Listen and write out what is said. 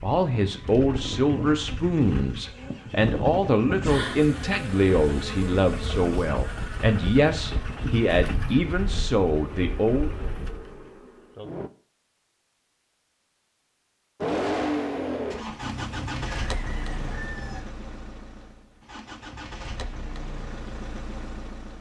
all his old silver spoons, and all the little intaglios he loved so well. And yes, he had even sewed the old...